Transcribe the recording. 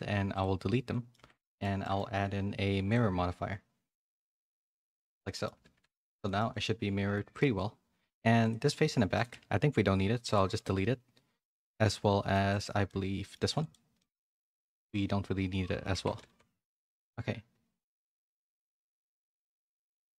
and I will delete them, and I'll add in a mirror modifier, like so. So now it should be mirrored pretty well. And this face in the back, I think we don't need it, so I'll just delete it, as well as I believe this one. We don't really need it as well. Okay.